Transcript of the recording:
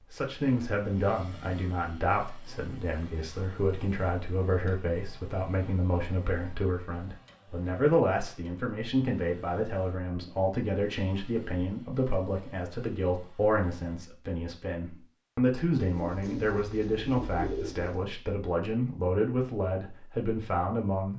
"Such things have been done, I do not doubt," said Madame Goesler, who had contrived to avert her face, without making the motion apparent to her friend. "But nevertheless the information conveyed by the telegrams altogether changed the opinion of the public as to the guilt or innocence of Phineas Finn. On the Tuesday morning there was the additional fact established that a bludgeon loaded with lead had been found among